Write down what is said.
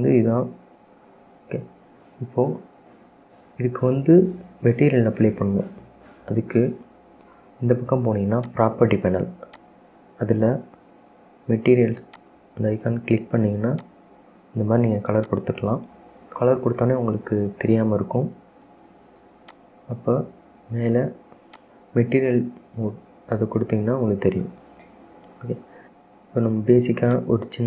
இதுதான். ஓகே, இப்போது இதுக்கு மெட்டீரியல் அப்ளை பண்ணுவோம். அதுக்கு இந்த பக்கம் போனீங்கன்னா ப்ராப்பர்ட்டி பேனல், அதில் மெட்டீரியல்ஸ் அந்த ஐக்கான் கிளிக் பண்ணிங்கன்னா இந்த மாதிரி நீங்கள் கலர் கொடுத்துக்கலாம். கலர் கொடுத்தானே உங்களுக்கு தெரியாமல் இருக்கும். அப்போ மேலே மெட்டீரியல் மோட் அதை கொடுத்திங்கன்னா உங்களுக்கு தெரியும். ஓகே, இப்போ நம்ம பேசிக்காக ஒரு சின்ன